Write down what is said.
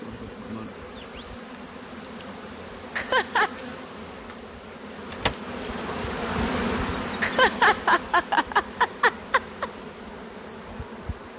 (no speech)